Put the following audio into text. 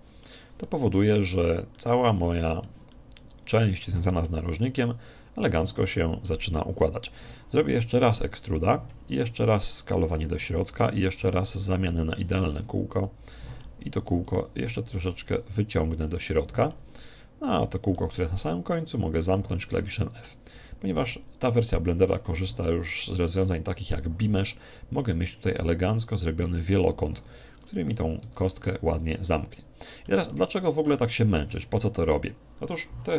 To powoduje, że cała moja część związana z narożnikiem elegancko się zaczyna układać. Zrobię jeszcze raz ekstruda i jeszcze raz skalowanie do środka i jeszcze raz zamianę na idealne kółko i to kółko jeszcze troszeczkę wyciągnę do środka. A to kółko, które jest na samym końcu, mogę zamknąć klawiszem F. Ponieważ ta wersja Blendera korzysta już z rozwiązań takich jak B-Mesh, mogę mieć tutaj elegancko zrobiony wielokąt, który mi tą kostkę ładnie zamknie. I teraz, dlaczego w ogóle tak się męczyć? Po co to robię? Otóż to